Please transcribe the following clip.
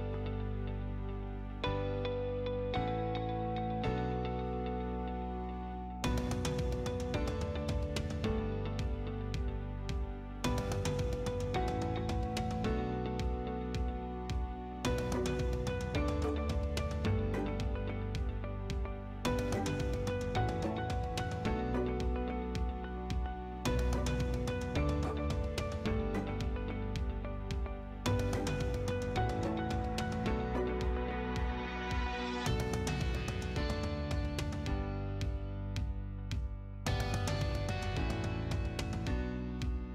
(no speech)